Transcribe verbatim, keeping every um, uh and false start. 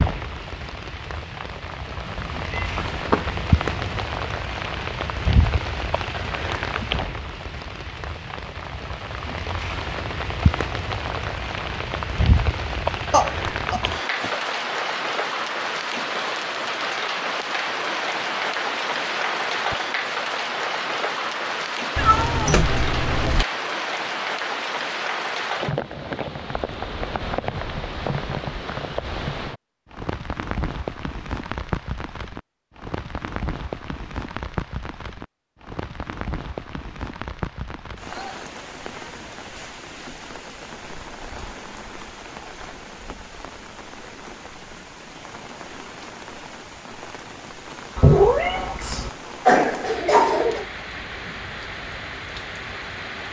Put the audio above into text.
(no speech)